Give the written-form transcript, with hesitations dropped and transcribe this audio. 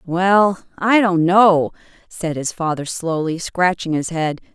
"Well, I don't know," said his father slowly, scratching his head.